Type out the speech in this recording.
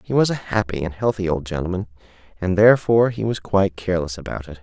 He was a happy and healthy old gentleman, and therefore he was quite careless about it.